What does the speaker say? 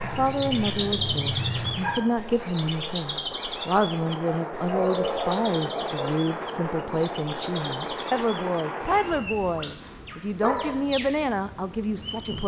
Father and mother were poor, and could not give him anything. Rosamond would have utterly despised the rude, simple plaything she had. Peddler boy, if you don't give me a banana, I'll give you such a